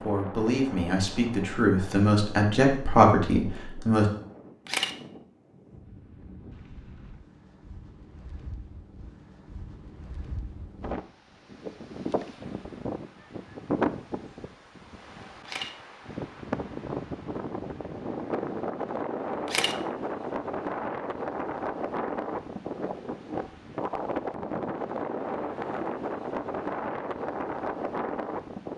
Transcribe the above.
For believe me, I speak the truth, the most abject poverty, the most...